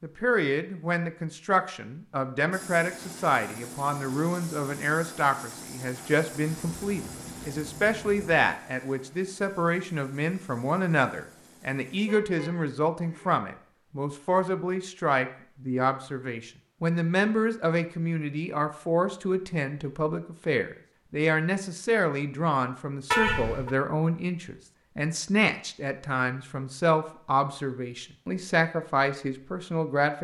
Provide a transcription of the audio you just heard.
The period when the construction of democratic society upon the ruins of an aristocracy has just been completed is especially that at which this separation of men from one another and the egotism resulting from it most forcibly strike the observation. When the members of a community are forced to attend to public affairs, they are necessarily drawn from the circle of their own interests and snatched at times from self-observation. Sacrifice his personal gratification